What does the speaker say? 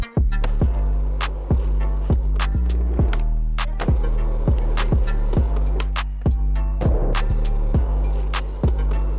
(no speech)